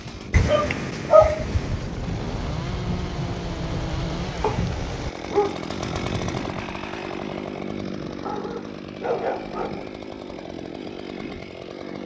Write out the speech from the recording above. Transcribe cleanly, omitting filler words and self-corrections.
(no speech)